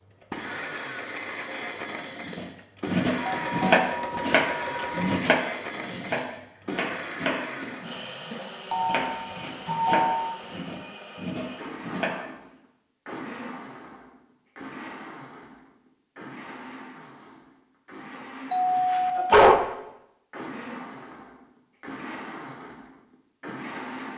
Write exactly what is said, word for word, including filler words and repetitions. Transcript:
(no speech)